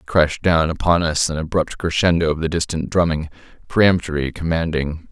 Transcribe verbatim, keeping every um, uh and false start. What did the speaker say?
crashed down upon us, an abrupt crescendo of the distant drumming, peremptory, commanding.